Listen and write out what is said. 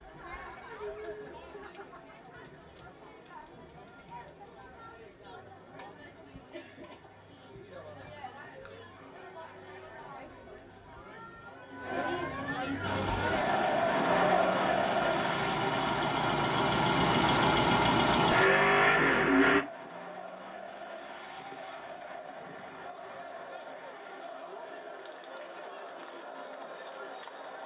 (no speech)